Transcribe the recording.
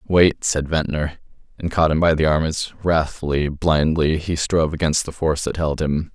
"Wait," said Ventnor, and caught him by the arms. Wrathfully, blindly, he strove against the force that held him.